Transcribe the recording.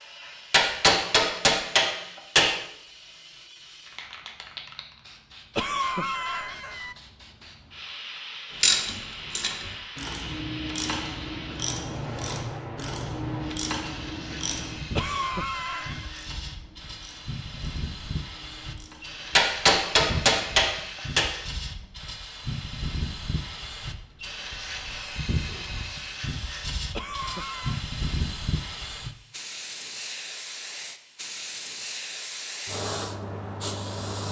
(no speech)